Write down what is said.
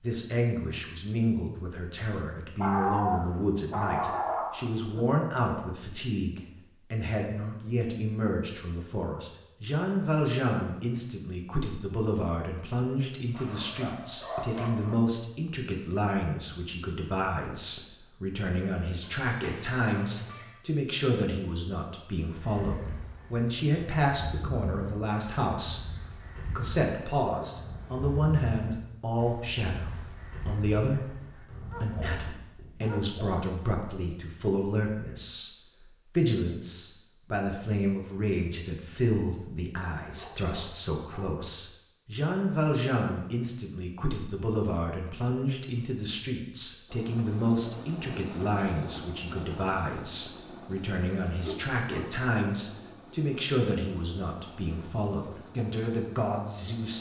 This anguish was mingled with her terror at being alone in the woods at night. She was worn out with fatigue and had not yet emerged from the forest. Jean Valjean instantly quitted the boulevard and plunged into the streets, taking the most intricate lines which he could devise, returning on his track at times to make sure that he was not being followed. When she had passed the corner of the last house, Cosette paused. On the one hand, all shadow, on the other, an atom, and was brought abruptly to full alertness, vigilance, by the flame of rage that filled the eyes thrust so close. Jean Valjean instantly quitted the boulevard and plunged into the streets, taking the most intricate lines which he could devise, returning on his track at times to make sure that he was not being followed. Under the god Zeus